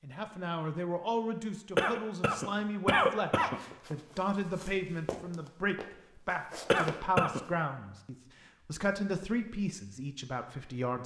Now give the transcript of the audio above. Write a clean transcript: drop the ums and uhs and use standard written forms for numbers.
In half an hour, they were all reduced to puddles of slimy wet flesh that dotted the pavement from the break back to the palace grounds. It was cut into 3 pieces, each about 50 yards